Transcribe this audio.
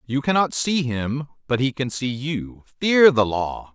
You cannot see him, but he can see you. Fear the law.